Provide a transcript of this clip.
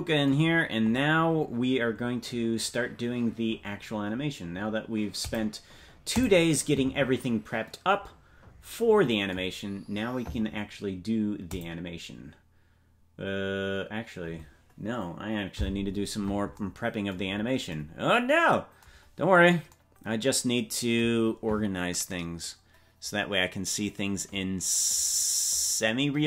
in here, and now we are going to start doing the actual animation. Now that we've spent 2 days getting everything prepped up for the animation, now we can actually do the animation. Actually, no, I actually need to do some more prepping of the animation. Oh no! Don't worry, I just need to organize things so that way I can see things in semi-real